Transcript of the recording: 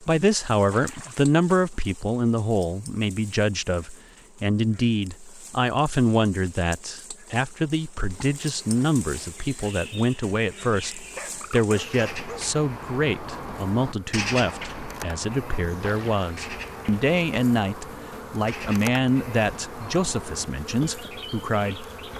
By this, however, the number of people in the whole may be judged of, and indeed, I often wondered that, after the prodigious numbers of people that went away at first, there was yet so great a multitude left, as it appeared there was. Day and night, like a man that Josephus mentions, who cried,